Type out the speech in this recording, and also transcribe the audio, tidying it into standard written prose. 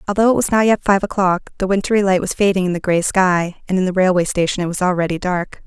Although it was not yet 5 o'clock, the wintry light was fading in the gray sky, and in the railway station it was already dark.